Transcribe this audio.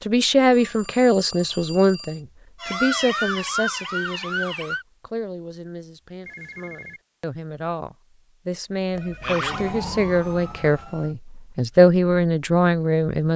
To be shabby from carelessness was one thing. To be so from necessity was another. Clearly was in Mrs. Pantin's mind. Know him at all. This man who first threw his cigarette away carefully, as though he were in a drawing room and